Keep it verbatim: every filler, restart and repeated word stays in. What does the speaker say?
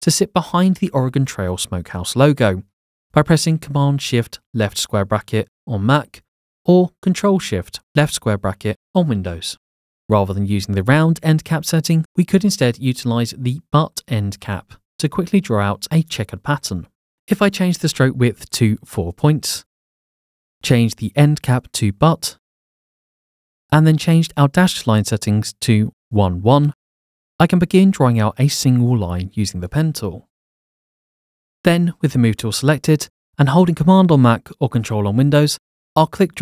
to sit behind the Oregon Trail Smokehouse logo by pressing Command Shift left square bracket on Mac or Control Shift left square bracket on Windows. Rather than using the round end cap setting, we could instead utilize the butt end cap to quickly draw out a checkered pattern. If I change the stroke width to four points, change the end cap to butt, and then changed our dashed line settings to one one, I can begin drawing out a single line using the pen tool. Then, with the Move tool selected and holding Command on Mac or Control on Windows, I'll click